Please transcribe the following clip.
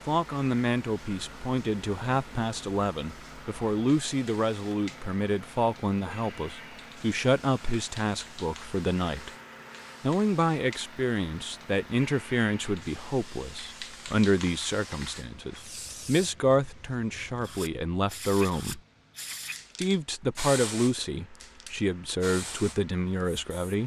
Clock on the mantelpiece pointed to 11:30 before Lucy the Resolute permitted Falkland the Helpless to shut up his task book for the night. Knowing by experience that interference would be hopeless under these circumstances, Miss Garth turned sharply and left the room. "Achieved the part of Lucy," she observed with the demurest gravity.